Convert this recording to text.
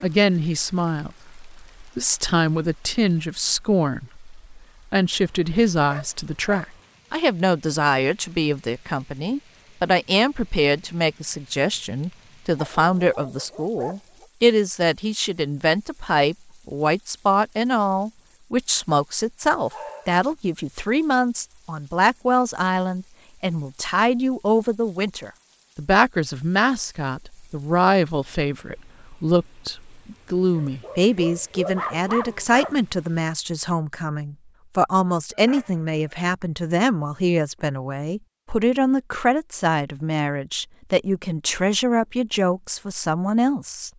Again he smiled, this time with a tinge of scorn, and shifted his eyes to the track. "I have no desire to be of their company, but I am prepared to make a suggestion to the founder of the school. It is that he should invent a pipe, white spot and all, which smokes itself. That'll give you 3 months on Blackwell's Island and will tide you over the winter." The backers of Mascot, the rival favorite, looked gloomy. "Babies give an added excitement to the master's homecoming, for almost anything may have happened to them while he has been away. Put it on the credit side of marriage that you can treasure up your jokes for someone else."